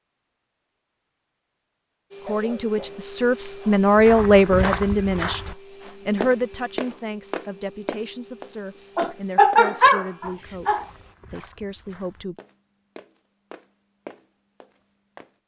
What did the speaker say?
according to which the serfs' manorial labour had been diminished, and heard the touching thanks of deputations of serfs in their full-skirted blue coats. They scarcely hoped to